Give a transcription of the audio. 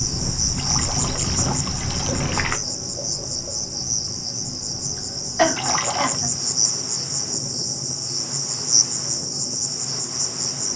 (no speech)